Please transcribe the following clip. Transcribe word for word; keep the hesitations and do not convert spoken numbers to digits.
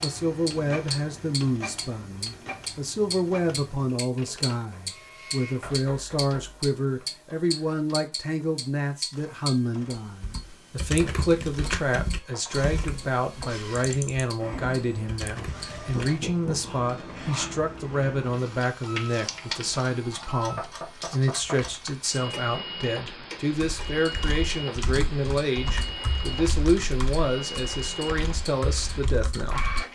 A silver web has the moon spun, a silver web upon all the sky, where the frail stars quiver, every one like tangled gnats that hum and die. The faint click of the trap, as dragged about by the writhing animal, guided him now, and reaching the spot, he struck the rabbit on the back of the neck with the side of his palm, and it stretched itself out dead. To this fair creation of the great Middle Age, the dissolution was, as historians tell us, the death knell.